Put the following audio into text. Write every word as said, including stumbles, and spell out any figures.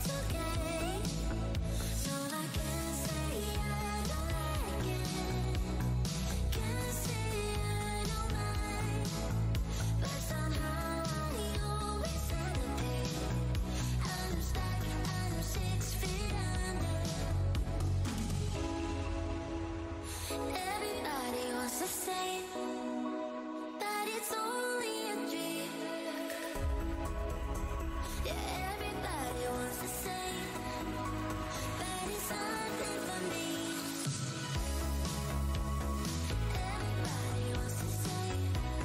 (no speech)